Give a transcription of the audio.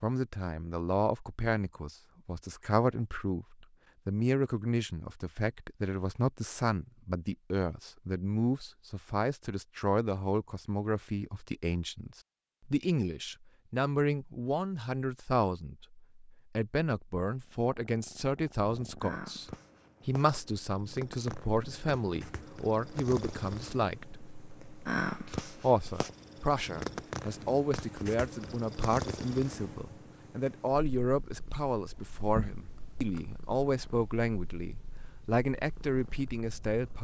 From the time the law of Copernicus was discovered and proved, the mere recognition of the fact that it was not the sun but the earth that moves sufficed to destroy the whole cosmography of the ancients. The English, numbering 100,000, at Bannockburn fought against 30,000 Scots. He must do something to support his family, or he will become disliked. Author: Prussia has always declared that Bonaparte is invincible, and that all Europe is powerless before him. He always spoke languidly, like an actor repeating a stale